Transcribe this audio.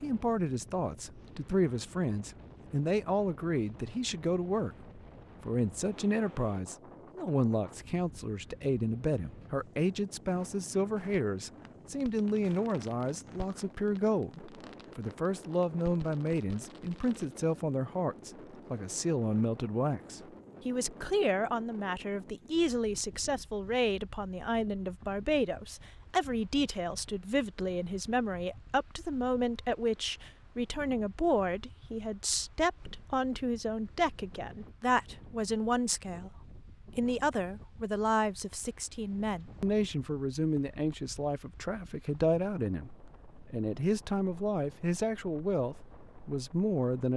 He imparted his thoughts to 3 of his friends, and they all agreed that he should go to work, for in such an enterprise, no one lacks counselors to aid and abet him. Her aged spouse's silver hairs seemed in Leonora's eyes locks of pure gold, for the first love known by maidens imprints itself on their hearts like a seal on melted wax. He was clear on the matter of the easily successful raid upon the island of Barbados. Every detail stood vividly in his memory up to the moment at which, returning aboard, he had stepped onto his own deck again. That was in one scale. In the other were the lives of 16 men. The nation for resuming the anxious life of traffic had died out in him, and at his time of life his actual wealth was more than